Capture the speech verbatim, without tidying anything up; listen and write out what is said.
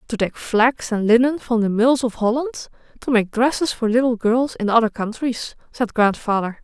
to take flax and linen from the mills of Holland to make dresses for little girls in other countries, said grandfather.